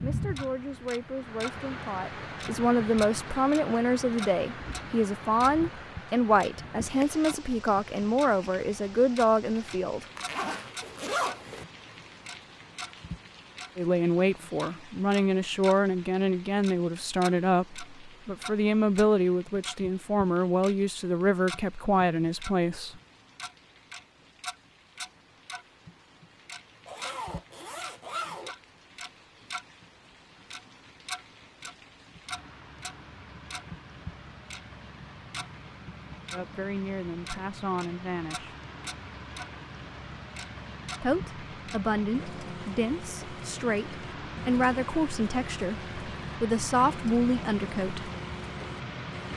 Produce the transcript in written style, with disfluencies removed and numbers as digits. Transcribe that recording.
Mr. George's Raper's Roasting Pot is one of the most prominent winners of the day. He is a fawn and white, as handsome as a peacock, and moreover is a good dog in the field. They lay in wait for, running in ashore, and again they would have started up, but for the immobility with which the informer, well used to the river, kept quiet in his place. Up very near them, pass on and vanish. Coat, abundant, dense, straight, and rather coarse in texture, with a soft woolly undercoat.